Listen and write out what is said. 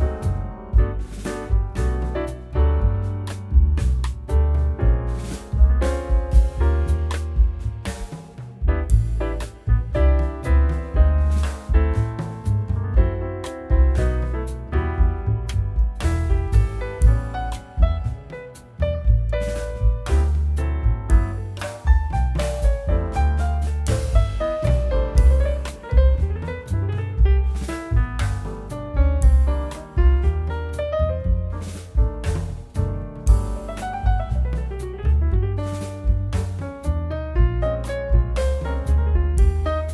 (no speech)